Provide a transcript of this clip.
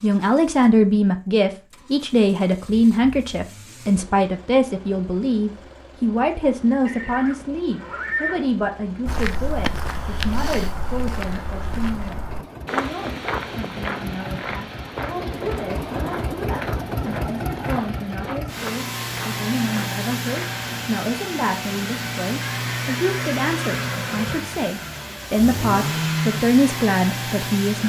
Yung Alexander B. McGiff each day had a clean handkerchief. In spite of this, if you'll believe, he wiped his nose upon his sleeve. Nobody but a goose would do it, which muttered, frozen, or singing. Now isn't that the latest way? A goose could answer, I should say. In the pot, the Turney's glad that he is